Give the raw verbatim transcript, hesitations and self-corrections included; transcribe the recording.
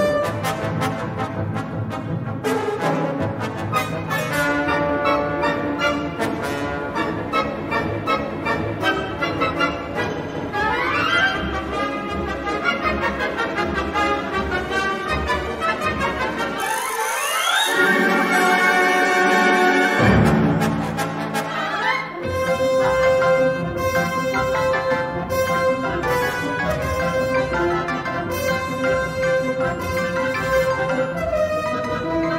(no speech)